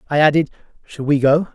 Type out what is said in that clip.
I added, "Should we go?"